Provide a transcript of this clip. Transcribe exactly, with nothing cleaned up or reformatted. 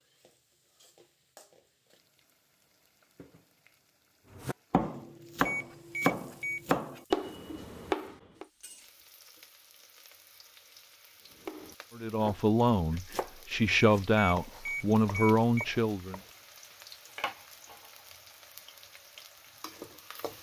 It off alone, she shoved out one of her own children.